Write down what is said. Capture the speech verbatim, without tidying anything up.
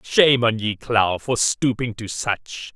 Shame on ye, Clow, for stooping to such.